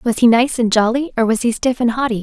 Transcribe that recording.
Was he nice and jolly, or was he stiff and haughty?